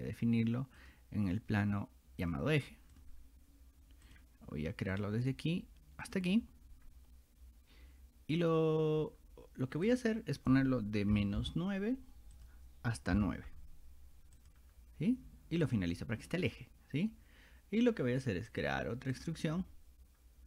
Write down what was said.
definirlo en el plano llamado eje. Voy a crearlo desde aquí hasta aquí. Y lo que voy a hacer es ponerlo de -9 hasta 9. ¿Sí? Y lo finalizo para que esté el eje. ¿Sí? Y lo que voy a hacer es crear otra instrucción